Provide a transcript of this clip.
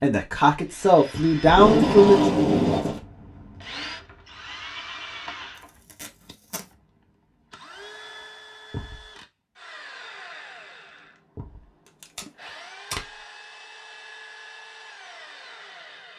And the cock itself flew down from its...